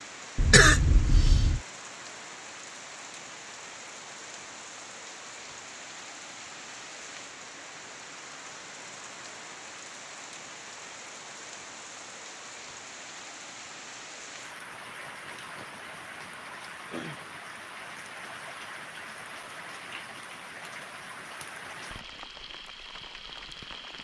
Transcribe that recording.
(no speech)